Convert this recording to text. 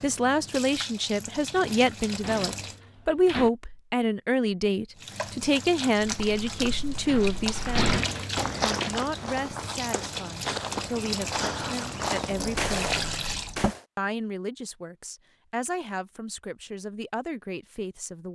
This last relationship has not yet been developed, but we hope, at an early date, to take in hand the education too of these families, and not rest satisfied until we have touched them at every point. I in religious works, as I have from scriptures of the other great faiths of the